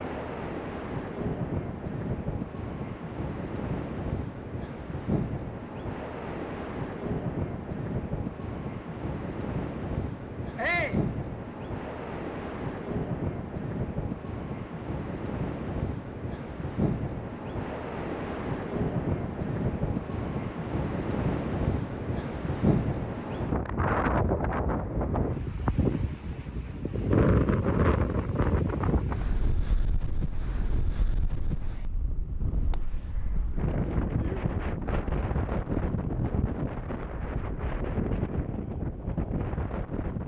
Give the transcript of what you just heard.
Hey,